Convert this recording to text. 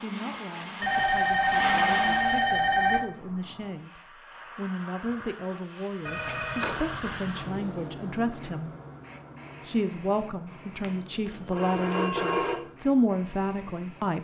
Do not run until I receive orders and take them a little in the shade. When another of the elder warriors, who spoke the French language, addressed him. "She is welcome," returned the chief of the latter nation, still more emphatically.